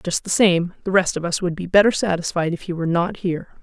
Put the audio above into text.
Just the same, the rest of us would be better satisfied if he were not here.